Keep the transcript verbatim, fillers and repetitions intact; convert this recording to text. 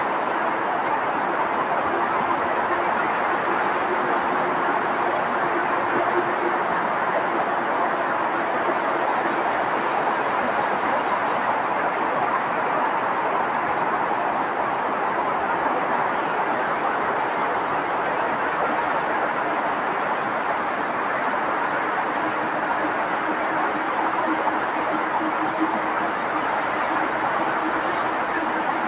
(no speech)